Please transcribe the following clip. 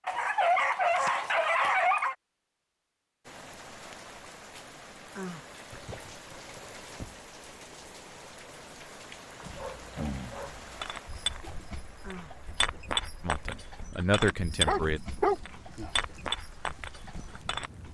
Another contemporary.